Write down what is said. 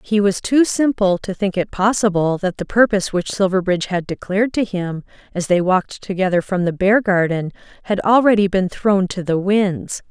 He was too simple to think it possible that the purpose which Silverbridge had declared to him as they walked together from the Bear Garden had already been thrown to the winds.